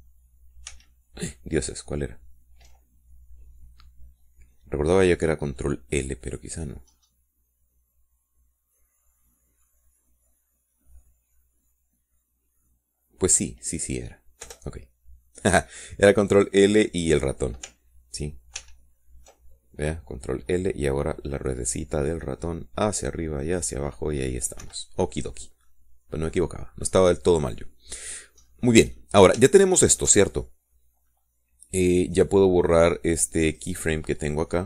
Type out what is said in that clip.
Dioses, ¿cuál era? Recordaba yo que era control L, pero quizá no. Pues sí era. Ok. Era control L y el ratón. Sí. Vea, control L y ahora la ruedecita del ratón hacia arriba y hacia abajo y ahí estamos. Okidoki. Pero no me equivocaba. No estaba del todo mal yo. Muy bien. Ahora, ya tenemos esto, ¿cierto? Ya puedo borrar este keyframe que tengo acá.